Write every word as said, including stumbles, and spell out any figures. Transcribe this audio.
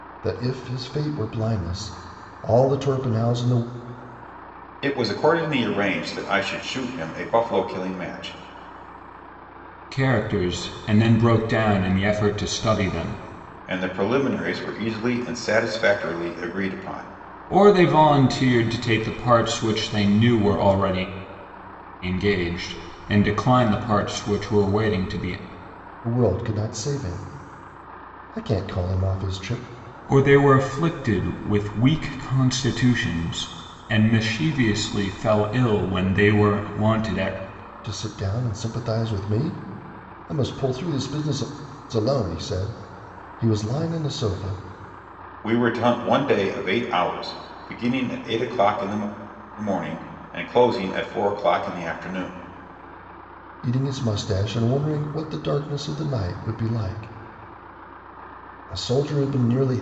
that if his fate were blindness, all the Torpenhows in the... It was accordingly arranged that I should shoot him a buffalo-killing match. Characters, and then broke down in the effort to study them. And the preliminaries were easily and satisfactorily agreed upon. Or they volunteered to take the parts which they knew were already engaged, and decline the parts which were waiting to be... The world could not save him. I can't call him off his trip. Or they were afflicted with weak constitutions, and mischievously fell ill when they were wanted at... To sit down and sympathize with me? I must pull through this business alone, he said. He was lying on the sofa. We were to hunt one day of eight hours, beginning at eight o'clock in the morning and closing at four o'clock in the afternoon. Eating his mustache and wondering what the darkness of the night would be like. A soldier had been nearly